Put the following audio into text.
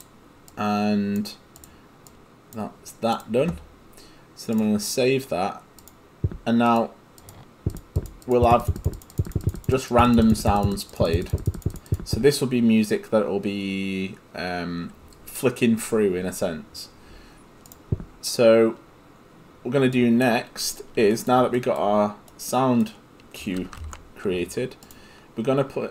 And that's that done. So I'm going to save that. And now we'll have just random sounds played. So this will be music that will be flicking through in a sense. So what we're going to do next is, now that we've got our sound cue created, we're going to